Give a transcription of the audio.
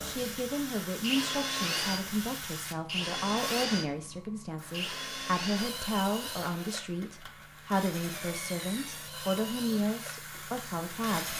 She had given her written instructions how to conduct herself under all ordinary circumstances at her hotel or on the street, how to ring for a servant, order her meals, or call a cab.